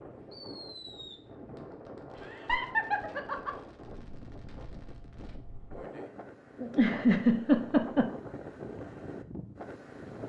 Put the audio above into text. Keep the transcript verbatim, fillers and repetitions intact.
(no speech)